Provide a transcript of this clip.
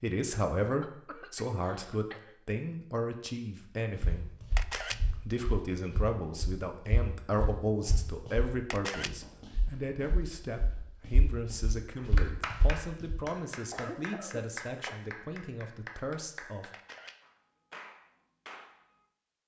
It is, however, so hard to attain or achieve anything. Difficulties and troubles without end are opposed to every purpose, and at every step, hindrances accumulate. Constantly promises complete satisfaction, the quenching of the thirst of